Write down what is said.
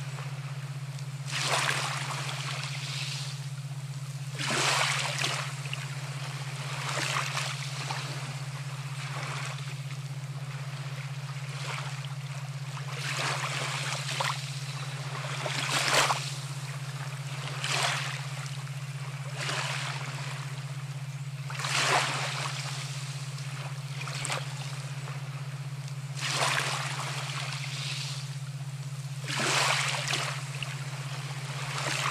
(no speech)